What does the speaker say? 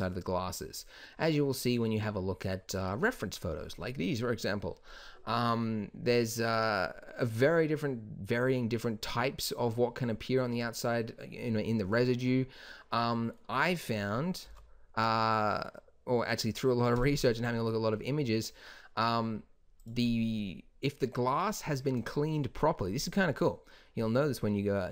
of the glasses, as you will see when you have a look at reference photos like these, for example. There's varying different types of what can appear on the outside, in the residue. I found, or actually through a lot of research and having a look at a lot of images, if the glass has been cleaned properly, this is kind of cool. You'll notice when you go